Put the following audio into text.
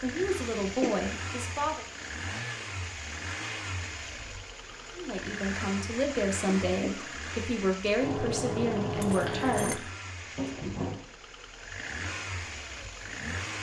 When he was a little boy, his father might even come to live there someday if he were very persevering and worked hard.